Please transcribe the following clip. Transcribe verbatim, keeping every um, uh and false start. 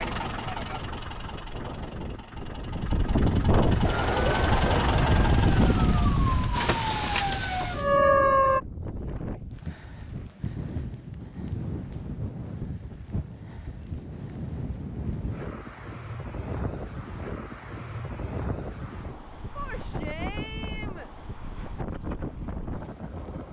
(no speech)